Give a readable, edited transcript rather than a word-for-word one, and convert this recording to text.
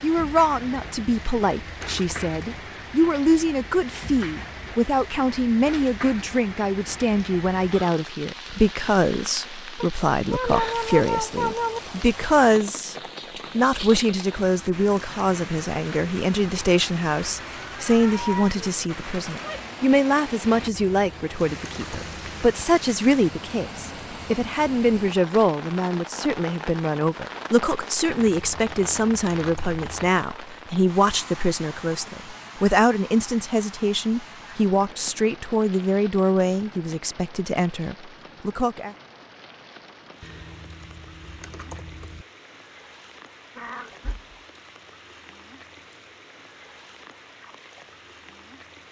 "You are wrong not to be polite," she said. "You are losing a good fee, without counting many a good drink I would stand you when I get out of here." "Because," replied Lecoq furiously, "because..." Not wishing to disclose the real cause of his anger, he entered the station house, saying that he wanted to see the prisoner. "You may laugh as much as you like," retorted the keeper, "but such is really the case. If it hadn't been for Gevrol, the man would certainly have been run over." Lecoq certainly expected some sign of repugnance now, and he watched the prisoner closely. Without an instant's hesitation, he walked straight toward the very doorway he was expected to enter. Lecoq